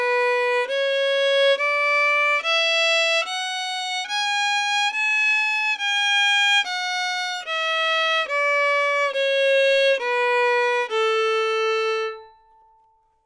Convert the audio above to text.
(no speech)